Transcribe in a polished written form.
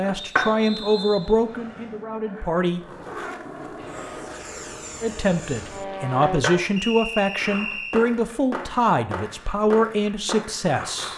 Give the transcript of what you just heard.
Last triumph over a broken and routed party attempted in opposition to a faction during the full tide of its power and success.